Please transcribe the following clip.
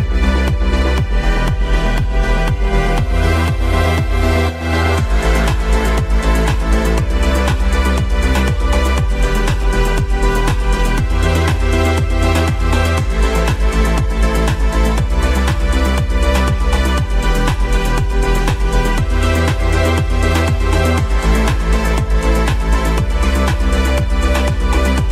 (no speech)